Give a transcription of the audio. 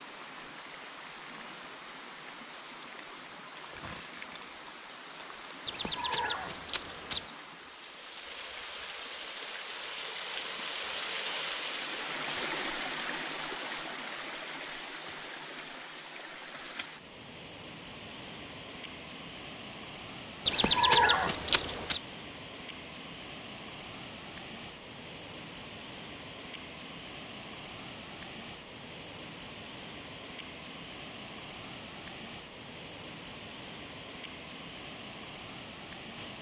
(no speech)